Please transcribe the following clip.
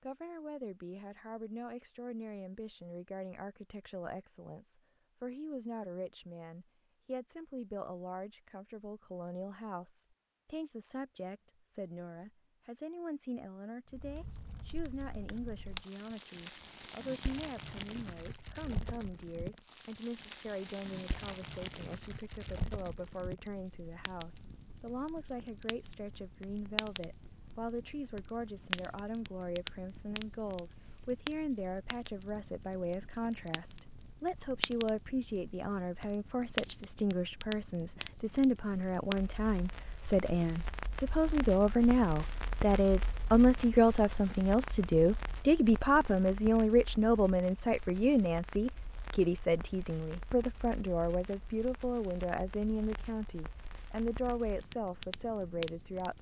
Governor Wetherbee had harbored no extraordinary ambition regarding architectural excellence, for he was not a rich man. He had simply built a large, comfortable colonial house. "Change the subject," said Nora. "Has anyone seen Eleanor today? She was not in English or geometry, although she may have come in late. Come, dears." And Mrs. Carey joined in the conversation as she picked up a pillow before returning to the house. The lawn looked like a great stretch of green velvet, while the trees were gorgeous in their autumn glory of crimson and gold, with here and there a patch of russet by way of contrast. "Let's hope she will appreciate the honor of having 4 such distinguished persons descend upon her at one time," said Anne. "Suppose we go over now? That is, unless you girls have something else to do." "Digby Popham is the only rich nobleman in sight for you, Nancy," Kitty said teasingly, for the front door was as beautiful a window as any in the county, and the doorway itself was celebrated throughout